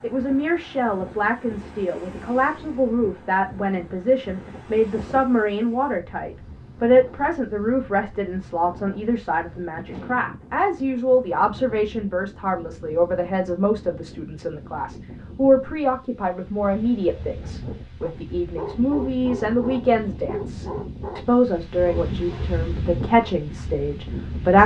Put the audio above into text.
It was a mere shell of blackened steel with a collapsible roof that, when in position, made the submarine watertight. But at present the roof rested in slots on either side of the magic craft. As usual, the observation burst harmlessly over the heads of most of the students in the class, who were preoccupied with more immediate things, with the evening's movies and the weekend's dance. Expose us during what Jude termed the catching stage, but